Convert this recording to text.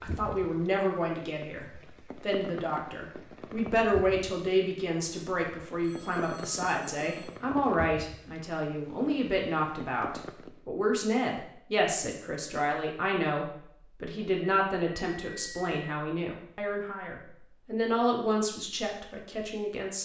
I thought we were never going to get here. Then the doctor. We'd better wait till day begins to break before you climb up the sides, eh? I'm all right, I tell you. Only a bit knocked about. But where's Ned? Yes, said Chris dryly, I know. But he did not then attempt to explain how he knew. Higher and higher. And then all at once was checked by catching against